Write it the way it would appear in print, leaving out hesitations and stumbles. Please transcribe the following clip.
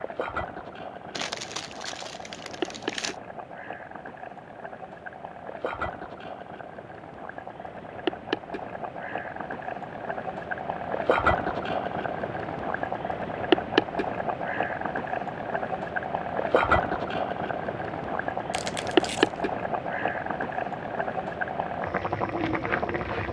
(no speech)